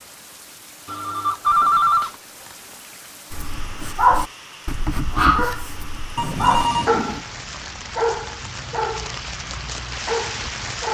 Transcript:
(no speech)